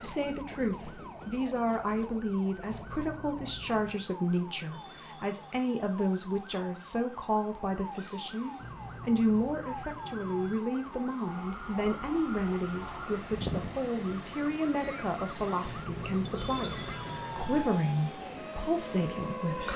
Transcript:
To say the truth, these are, I believe, as critical dischargers of nature as any of those which are so called by the physicians, and do more effectually relieve the mind than any remedies with which the whole materia medica of philosophy can supply it, quivering, pulsating with